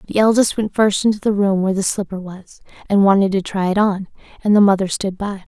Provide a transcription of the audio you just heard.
The eldest went first into the room where the slipper was, and wanted to try it on, and the mother stood by.